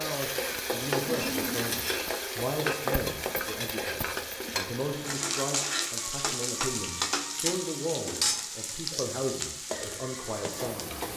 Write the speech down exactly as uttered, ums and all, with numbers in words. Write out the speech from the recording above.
Wildest tales for educate, and promoting strife and passionate opinions, fill the walls of peaceful houses with unquiet sounds.